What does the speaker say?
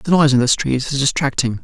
The noise in the street is distracting.